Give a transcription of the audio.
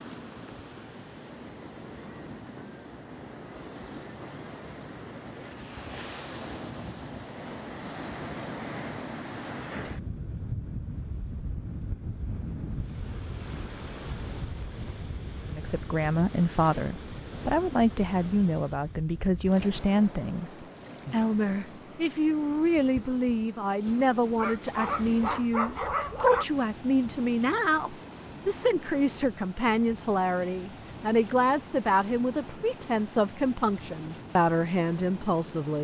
Of Grandma and Father, but I would like to have you know about them because you understand things. Elmer, if you really believe I never wanted to act mean to you, don't you act mean to me now. This increased her companion's hilarity, and he glanced about him with a pretense of compunction, bowed her hand impulsively.